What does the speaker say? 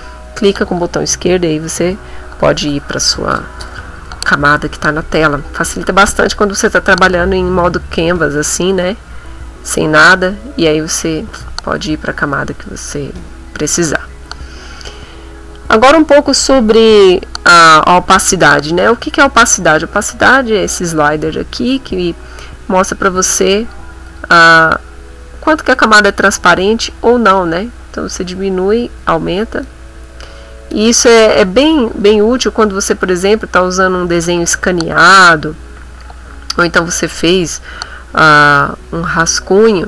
clica com o botão esquerdo e aí você pode ir para sua camada que está na tela. Facilita bastante quando você está trabalhando em modo canvas assim, né? Sem nada, e aí você pode ir para a camada que você precisar. Agora um pouco sobre a opacidade, né? O que é opacidade? Opacidade é esse slider aqui que mostra para você quanto que a camada é transparente ou não, né? Então você diminui, aumenta. E isso é bem útil quando você, por exemplo, está usando um desenho escaneado, ou então você fez um rascunho